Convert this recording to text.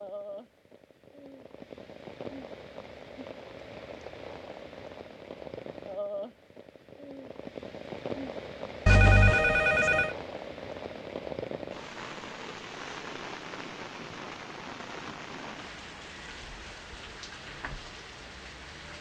(no speech)